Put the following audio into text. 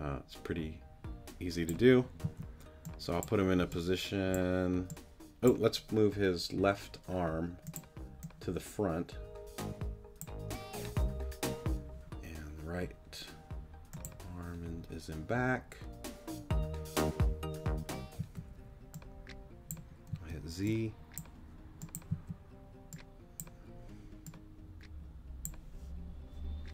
It's pretty easy to do. So I'll put him in a position. Oh, let's move his left arm to the front. And the right arm is in back. I'll hit Z.